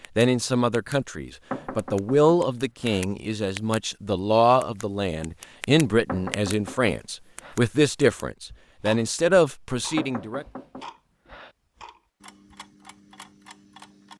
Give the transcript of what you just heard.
than in some other countries, but the will of the king is as much the law of the land in Britain as in France, with this difference, that instead of proceeding directly